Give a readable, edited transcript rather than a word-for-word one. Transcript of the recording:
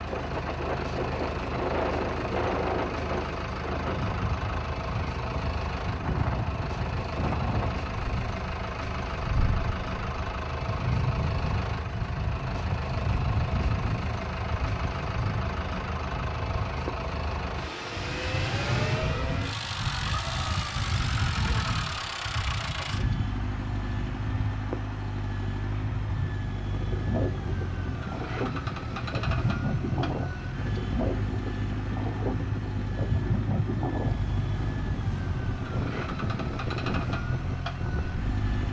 (no speech)